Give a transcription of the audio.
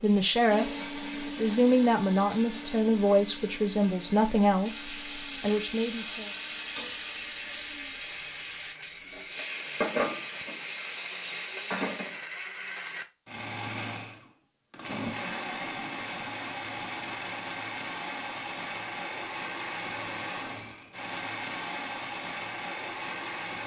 Then the Sheriff, resuming that monotonous tone of voice which resembles nothing else, and which may be told...